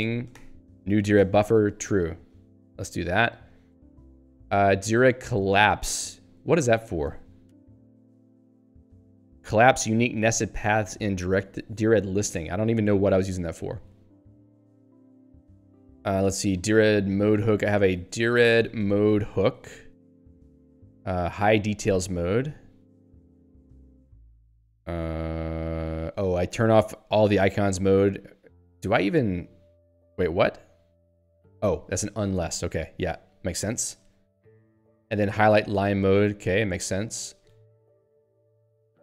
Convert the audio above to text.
New Dura buffer, true. Let's do that. Dura collapse. What is that for? Collapse unique nested paths in direct Dura listing. I don't even know what I was using that for. Let's see. Dura mode hook. I have a Dura mode hook. High details mode. Oh, I turn off all the icons mode. Do I even... Wait, what? Oh, that's an unless. Okay, yeah, makes sense. And then highlight line mode. Okay, it makes sense.